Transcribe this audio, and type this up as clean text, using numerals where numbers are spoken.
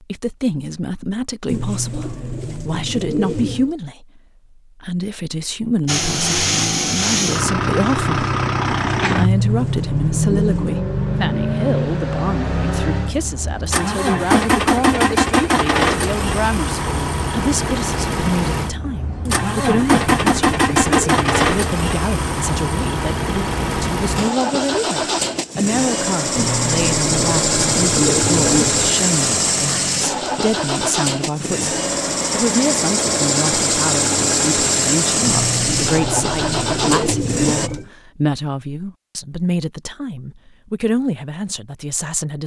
If the thing is mathematically possible, why should it not be humanly? And if it is humanly possible, matter is simply awful. I interrupted him in a soliloquy. Fanning Hill, the barmaid, threw kisses at us until we rounded the corner of the street leading to the old grammar school. Now this criticism was made at the time. We could only demonstrate the insensibility of the legality in such a way that it was no longer illegal. A narrow carpet laid on the lap of the floor with shining glass, deadening the sound of our footsteps. It was near sunset when the lofty tower of the ancient, the great sight of the glassy floor met our view. But made at the time, we could only have answered that the assassin had